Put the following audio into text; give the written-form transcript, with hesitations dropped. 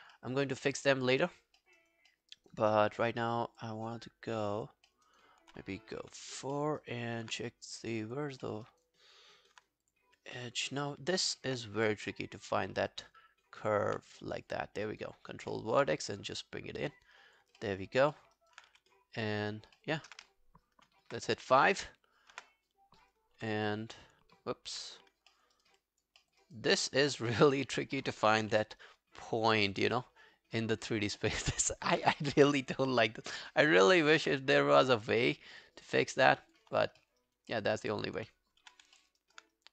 I'm going to fix them later. But right now I want to go, maybe go 4 and check, see where's the edge. Now this is very tricky to find that curve like that. There we go. Control vertex and just bring it in. There we go. And yeah, let's hit 5. And whoops, this is really tricky to find that point, you know, in the 3D space. I really don't like this. I really wish if there was a way to fix that, but yeah, that's the only way.